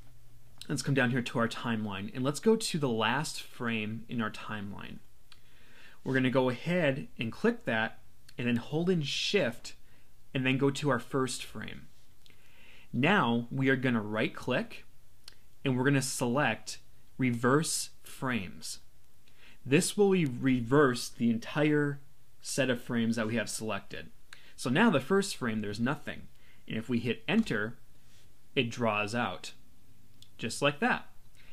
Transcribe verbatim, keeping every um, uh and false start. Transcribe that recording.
let's come down here to our timeline, and let's go to the last frame in our timeline. We're going to go ahead and click that, and then hold in Shift, and then go to our first frame. Now we are going to right click, and we're going to select Reverse Frames. This will reverse the entire set of frames that we have selected. So now the first frame, there's nothing. And if we hit Enter, it draws out. Just like that.